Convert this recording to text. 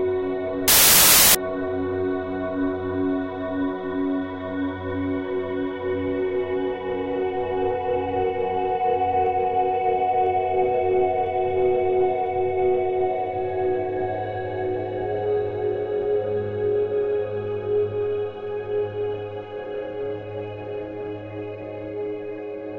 (no speech)